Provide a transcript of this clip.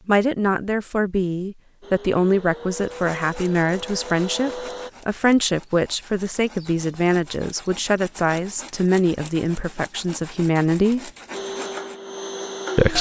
Might it not therefore be that the only requisite for a happy marriage was friendship? A friendship which, for the sake of these advantages, would shut its eyes to many of the imperfections of humanity?